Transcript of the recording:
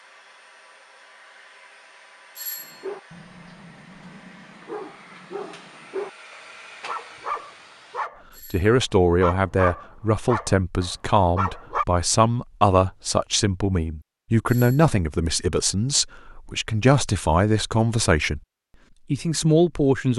To hear a story or have their ruffled tempers calmed by some other such simple mean. You can know nothing of the Miss Ibbotsons which can justify this conversation. Eating small portions